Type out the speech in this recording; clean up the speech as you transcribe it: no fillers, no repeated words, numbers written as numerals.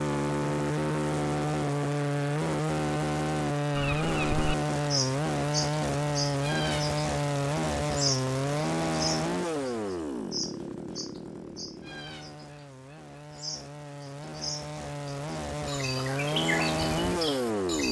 (no speech)